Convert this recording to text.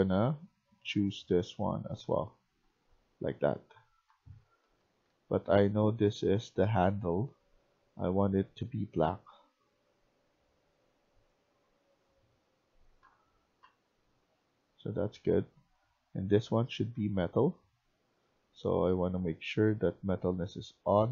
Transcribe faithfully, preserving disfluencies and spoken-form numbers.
gonna choose this one as well, like that. But I know this is the handle. I want it to be black. So that's good. And this one should be metal. So I want to make sure that metalness is on.